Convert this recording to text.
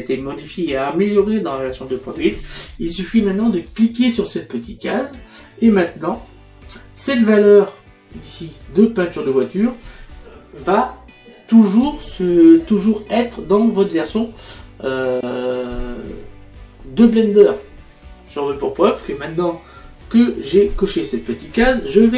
été modifié et amélioré dans la version 2.8. Il suffit maintenant de cliquer sur cette petite case et maintenant cette valeur ici de peinture de voiture va toujours être dans votre version de Blender. J'en veux pour preuve que maintenant que j'ai coché cette petite case, je vais